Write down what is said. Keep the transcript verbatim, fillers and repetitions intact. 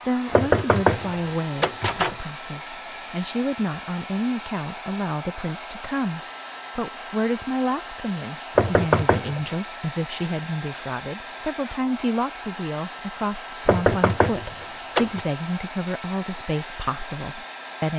"Then let the bird fly away," said the Princess, and she would not on any account allow the Prince to come. "But where does my laugh come in?" demanded the Angel, as if she had been defrauded. Several times he locked the wheel across the swamp on foot, zigzagging to cover all the space possible.